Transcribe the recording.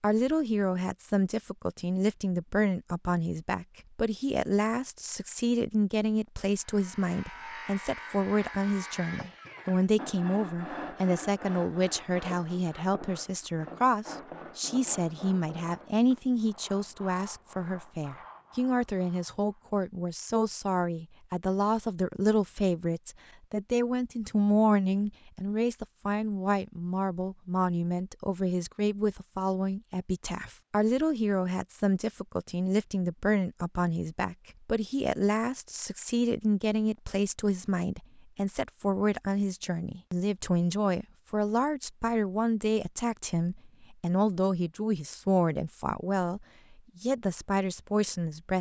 Our little hero had some difficulty in lifting the burden upon his back, but he at last succeeded in getting it placed to his mind, and set forward on his journey. And when they came over, and the second old witch heard how he had helped her sister across, she said he might have anything he chose to ask for her fare. King Arthur and his whole court were so sorry at the loss of their little favorite that they went into mourning and raised a fine white marble monument over his grave with the following epitaph: Our little hero had some difficulty in lifting the burden upon his back, but he at last succeeded in getting it placed to his mind, and set forward on his journey. He lived to enjoy, for a large spider one day attacked him, and although he drew his sword and fought well, yet the spider's poisonous breath